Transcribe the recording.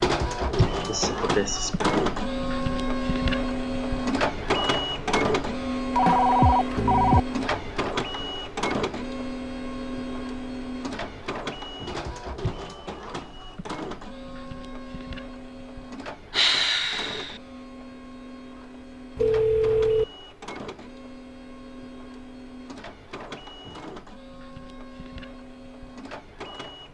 Se pudesse esperar.